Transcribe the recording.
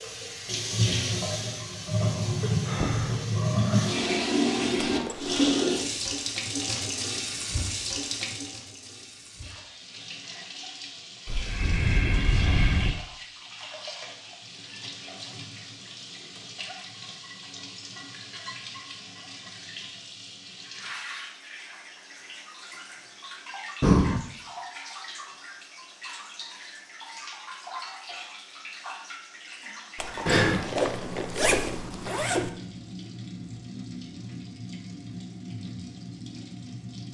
(no speech)